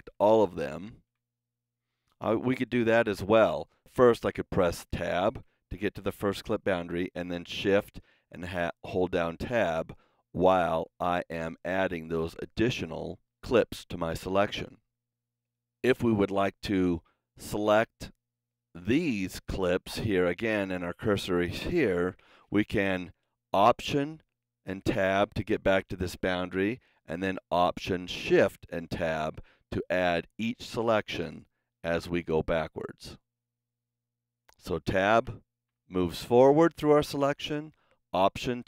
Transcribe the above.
select all of them. We could do that as well. First, I could press Tab to get to the first clip boundary, and then Shift and hold down Tab while I am adding those additional clips to my selection. If we would like to select these clips here again, and our cursor is here, we can Option and Tab to get back to this boundary, and then Option, Shift, and Tab to add each selection as we go backwards. So Tab moves forward through our selection, Option